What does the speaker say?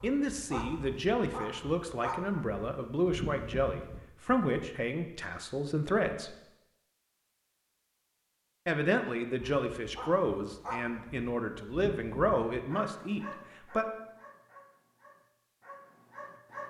In the sea, the jellyfish looks like an umbrella of bluish-white jelly, from which hang tassels and threads. Evidently, the jellyfish grows, and in order to live and grow, it must eat. But